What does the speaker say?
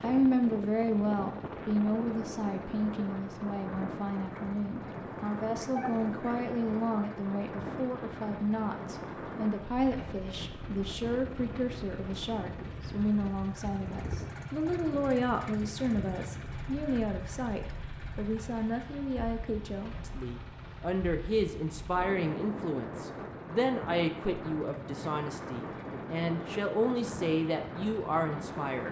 I remember very well being over the side painting in this way one fine afternoon, our vessel going quietly along at the rate of 4 or 5 knots, and the pilot fish, the sure precursor of the shark, swimming alongside of us. The little Loriotte was astern of us, nearly out of sight, but we saw nothing of the Ayacucho under his inspiring influence. Then I acquit you of dishonesty, and shall only say that you are inspired.